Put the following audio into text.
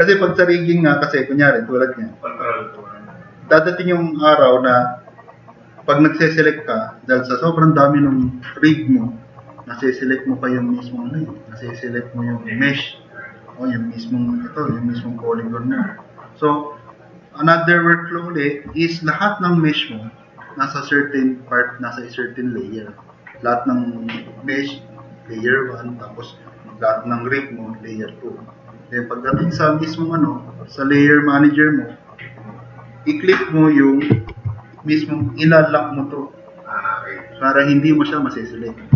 Kasi pag sa rigging nga, kasi kunyari tulad niya, dadating yung araw na pag nagse-select ka, dahil sa sobrang dami ng rig mo, nase-select mo pa yung mismong nase-select mo yung mesh, o yung mismong polygon na. So, another workflow ulit is lahat ng mesh mo nasa certain part, nasa certain layer. Lahat ng mesh, layer 1, tapos lahat ng rig mo, layer 2. Then pagdating sa mismong sa layer manager mo, i-click mo yung mismong ilalock mo to para hindi mo siya masiselect.